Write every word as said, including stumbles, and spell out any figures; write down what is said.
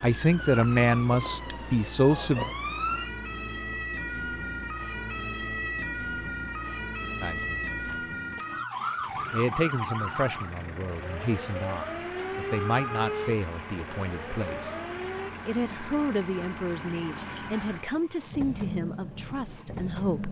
I think that a man must be so civilized. They had taken some refreshment on the road and hastened on, that they might not fail at the appointed place. It had heard of the Emperor's need, and had come to sing to him of trust and hope.